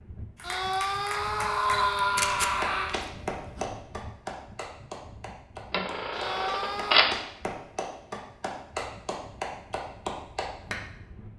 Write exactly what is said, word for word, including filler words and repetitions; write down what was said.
(no speech)